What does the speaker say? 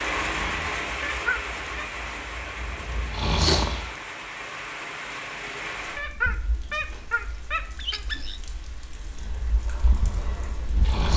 (no speech)